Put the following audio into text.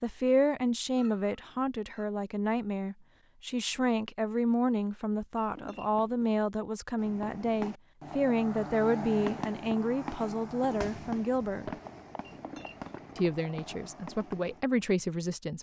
The fear and shame of it haunted her like a nightmare. She shrank every morning from the thought of all the mail that was coming that day, fearing that there would be an angry, puzzled letter from Gilbert. Of their natures and swept away every trace of resistance